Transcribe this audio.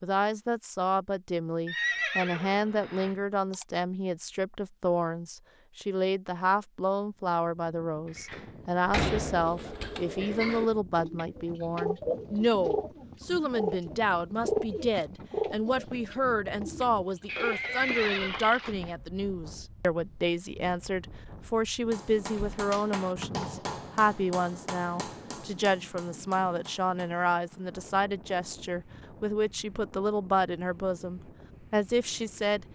with eyes that saw but dimly, and a hand that lingered on the stem he had stripped of thorns, she laid the half-blown flower by the rose, and asked herself if even the little bud might be worn. No, Suleiman bin Daud must be dead, and what we heard and saw was the earth thundering and darkening at the news. Hear what Daisy answered, for she was busy with her own emotions, happy ones now, to judge from the smile that shone in her eyes and the decided gesture with which she put the little bud in her bosom, as if she said,